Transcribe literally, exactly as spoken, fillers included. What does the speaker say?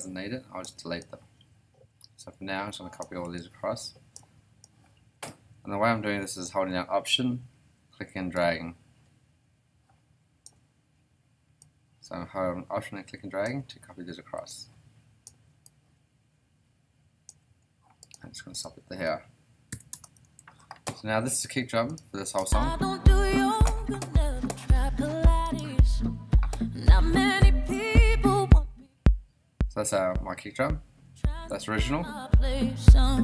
doesn't need it, I'll just delete them. So for now, I'm just going to copy all these across. And the way I'm doing this is holding down Option, clicking and dragging. So I'm holding Option and click and dragging to copy these across. I'm just going to stop it there. So now this is a kick drum for this whole song. So that's our, my kick drum. That's original.